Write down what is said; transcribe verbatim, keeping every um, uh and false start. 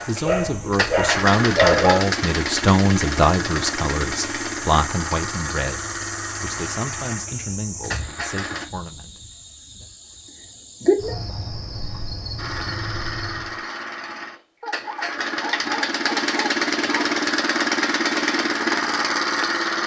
The zones of earth were surrounded by walls made of stones of divers colours, black and white and red, which they sometimes intermingled for the sake of ornament. Good night.